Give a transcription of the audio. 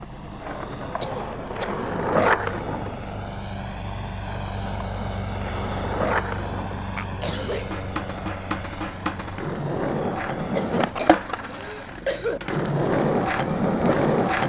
(no speech)